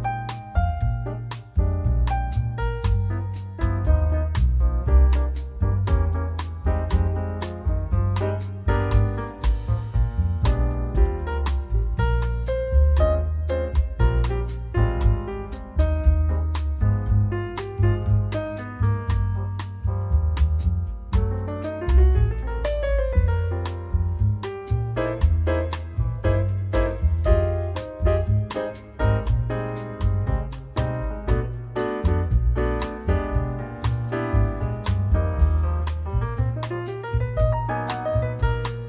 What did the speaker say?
(no speech)